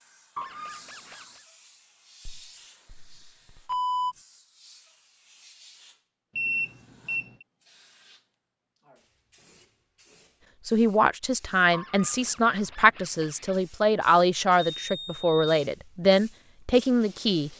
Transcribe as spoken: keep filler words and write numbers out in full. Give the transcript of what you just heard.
So he watched his time, and ceased not his practices till he played Ali Shar the trick before related. Then, taking the key,